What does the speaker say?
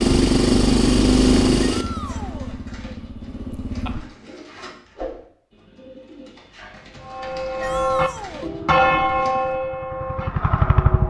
(no speech)